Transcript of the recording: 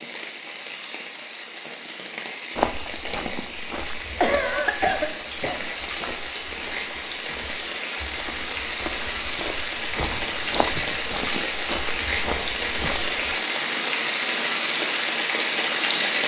(no speech)